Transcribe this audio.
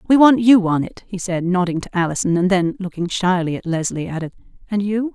"We want you on it," he said, nodding to Allison, and then, looking shyly at Leslie, added, "And you?"